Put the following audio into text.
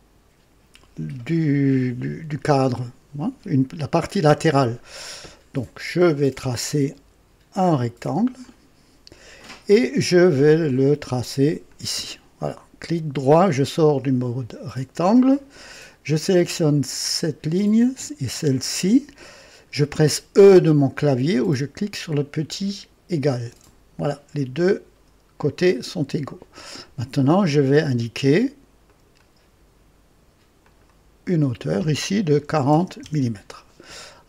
du cadre, hein, la partie latérale. Donc je vais tracer un rectangle et je vais le tracer ici. Voilà, clic droit, je sors du mode rectangle, je sélectionne cette ligne et celle-ci, je presse E de mon clavier ou je clique sur le petit égal. Voilà, les deux côtés sont égaux. Maintenant, je vais indiquer une hauteur ici de 40 mm.